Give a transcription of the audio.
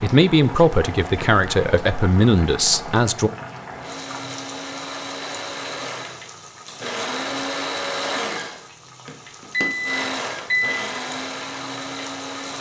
It may be improper to give the character of Epaminondas as drawn.